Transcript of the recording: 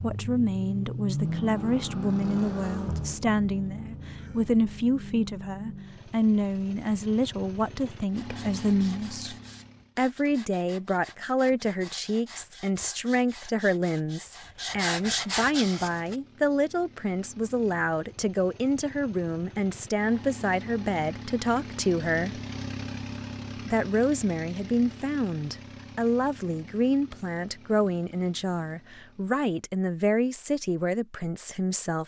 What remained was the cleverest woman in the world standing there, within a few feet of her, and knowing as little what to think as the meanest. Every day brought color to her cheeks and strength to her limbs, and by and by, the little prince was allowed to go into her room and stand beside her bed to talk to her. That rosemary had been found, a lovely green plant growing in a jar, right in the very city where the prince himself